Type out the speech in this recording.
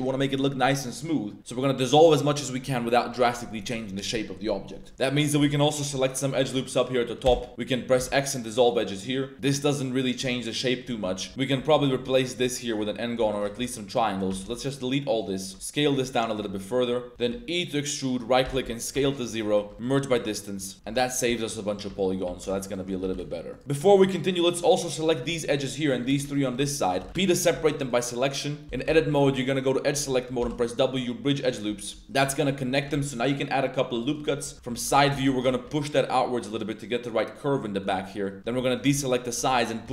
We want to make it look nice and smooth, so we're going to dissolve as much as we can without drastically changing the shape of the object. That means that we can also select some edge loops up here at the top. We can press X and dissolve edges here. This doesn't really change the shape too much. We can probably replace this here with an n-gon or at least some triangles. So let's just delete all this, scale this down a little bit further, then E to extrude, right click and scale to 0, merge by distance, and that saves us a bunch of polygons, so that's going to be a little bit better. Before we continue, let's also select these edges here and these 3 on this side. P to separate them by selection. In edit mode, you're going to go to edge select mode and press W, bridge edge loops. That's going to connect them, so now you can add a couple of loop cuts. From side view, we're going to push that outwards a little bit to get the right curve in the back here. Then we're going to deselect the sides and